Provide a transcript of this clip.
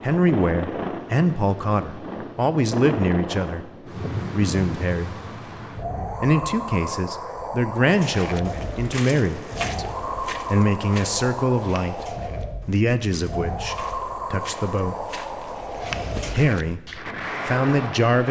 Henry Ware and Paul Cotter always lived near each other, resumed Perry. And in 2 cases, their grandchildren intermarried, and making a circle of light, the edges of which touched the boat. Perry found that Jarvis